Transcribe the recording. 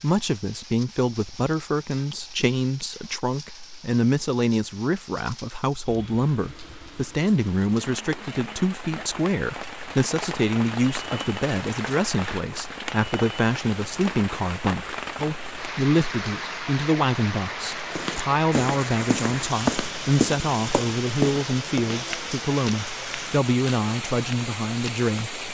much of this being filled with butter firkins, chains, a trunk, and the miscellaneous riffraff of household lumber. The standing room was restricted to 2 feet square, necessitating the use of the bed as a dressing place, after the fashion of a sleeping car bunk. Oh, we lifted it into the wagon box, piled our baggage on top, and set off over the hills and fields to Coloma, W and I trudging behind the dray.